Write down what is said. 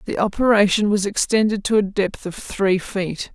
The operation was extended to a depth of 3 feet.